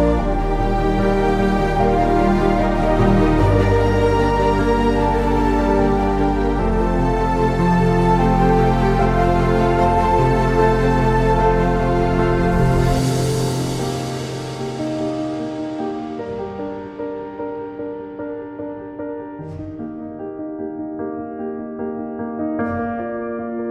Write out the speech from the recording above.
(no speech)